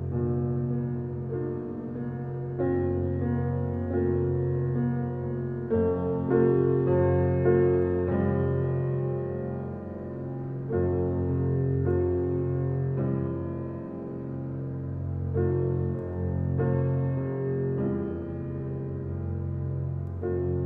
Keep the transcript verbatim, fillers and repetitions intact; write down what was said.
(no speech)